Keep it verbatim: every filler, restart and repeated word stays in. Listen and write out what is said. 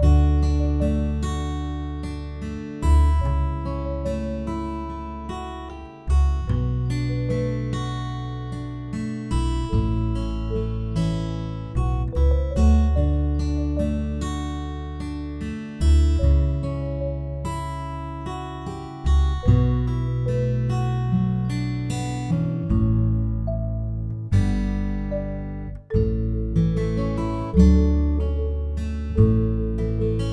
(no speech)